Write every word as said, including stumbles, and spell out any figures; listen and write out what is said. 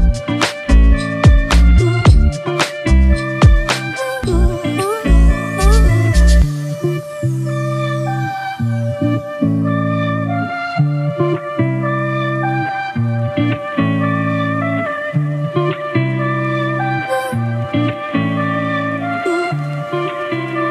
(no speech)